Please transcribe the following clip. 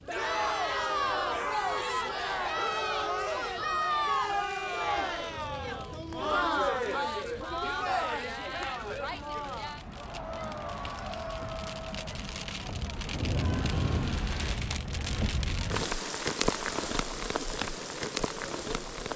(no speech)